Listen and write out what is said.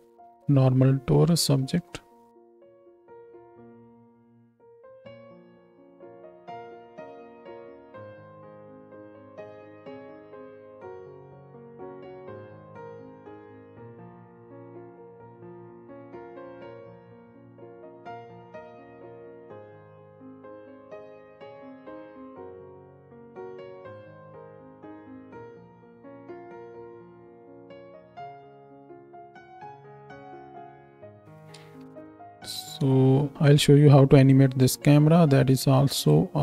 normal torus object. So I'll show you how to animate this camera. That is also